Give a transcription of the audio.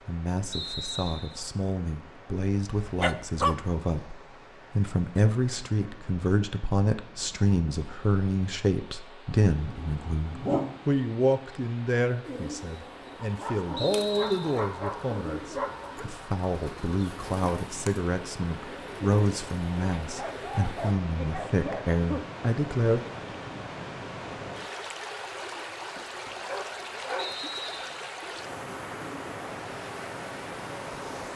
The massive facade of Smolny blazed with lights as we drove up, and from every street converged upon it streams of hurrying shapes, dim in the gloom. We walked in there, he said, and filled all the doors with comrades. A foul blue cloud of cigarette smoke rose from the mass and hung in the thick air. I declared,